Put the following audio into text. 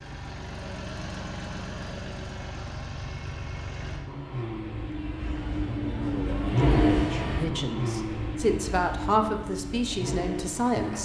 Pigeons, since about half of the species known to science